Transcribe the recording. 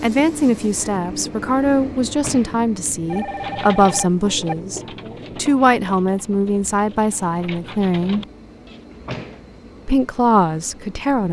Advancing a few steps, Ricardo was just in time to see, above some bushes, 2 white helmets moving side by side in the clearing. Pink claws could tear out